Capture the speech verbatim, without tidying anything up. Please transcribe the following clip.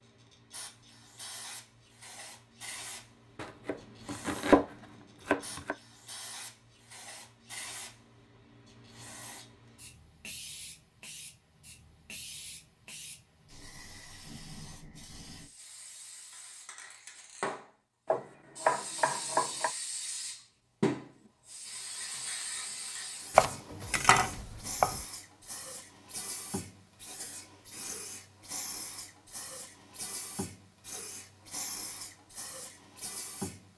(no speech)